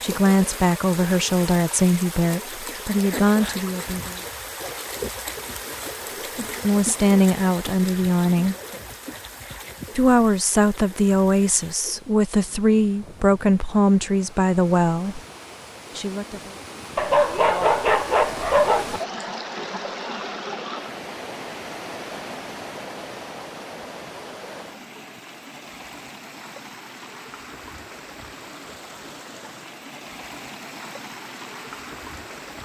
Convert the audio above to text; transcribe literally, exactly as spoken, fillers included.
She glanced back over her shoulder at Saint Hubert, but he had gone to the open door and was standing out under the awning. Two hours south of the oasis, with the three broken palm trees by the well, she looked at her.